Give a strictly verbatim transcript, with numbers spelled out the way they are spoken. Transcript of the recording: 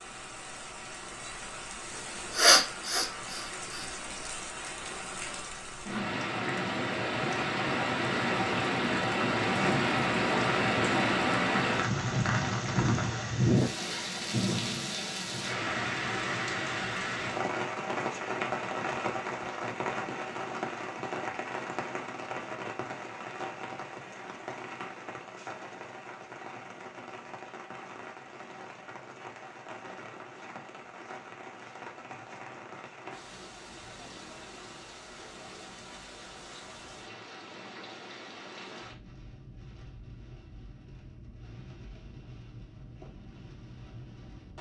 (no speech)